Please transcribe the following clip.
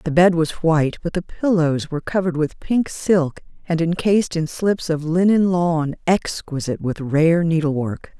The bed was white, but the pillows were covered with pink silk and encased in slips of linen lawn exquisite with rare needlework.